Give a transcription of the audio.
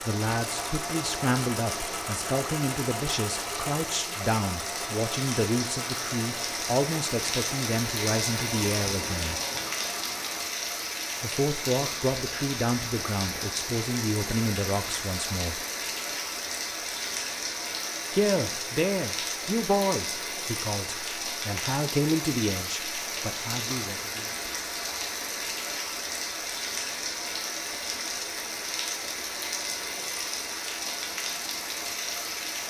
The lads quickly scrambled up and, skulking into the bushes, crouched down, watching the roots of the tree, almost expecting them to rise into the air again. The fourth rock brought the tree down to the ground, exposing the opening in the rocks once more. "Here, there, you boys," he called, and Hal came into the edge, but hardly recognized.